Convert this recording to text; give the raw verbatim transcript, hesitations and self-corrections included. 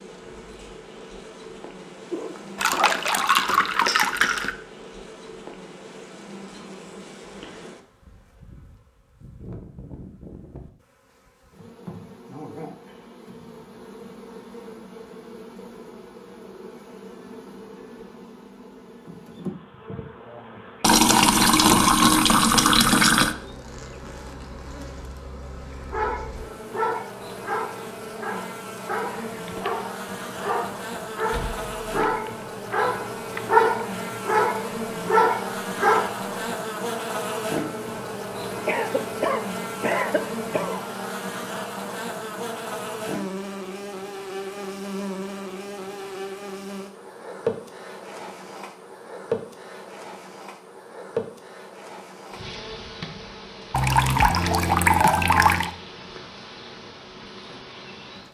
(no speech)